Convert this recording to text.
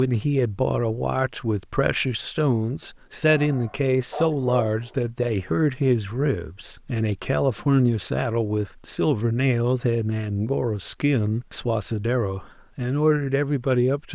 when he had bought a watch with precious stones set in the case so large that they hurt his ribs, and a California saddle with silver nails and Angora skin suasadero, and ordered everybody up to